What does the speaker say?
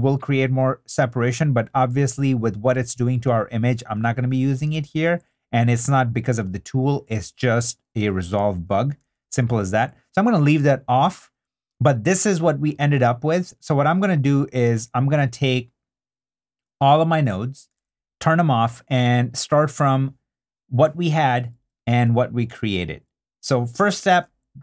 will create more separation, but obviously with what it's doing to our image, I'm not going to be using it here. And it's not because of the tool, it's just a resolved bug. Simple as that. So I'm going to leave that off, but this is what we ended up with. So what I'm going to do is I'm going to take all of my nodes, turn them off, and start from what we had and what we created. So first step,